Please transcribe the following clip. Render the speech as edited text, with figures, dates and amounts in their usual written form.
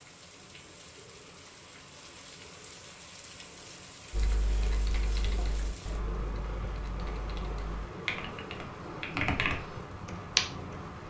(no speech)